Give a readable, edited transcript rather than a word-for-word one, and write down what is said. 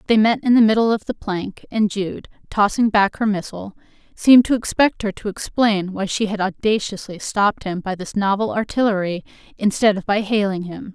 They met in the middle of the plank, and Jude, tossing back her missile, seemed to expect her to explain why she had audaciously stopped him by this novel artillery instead of by hailing him.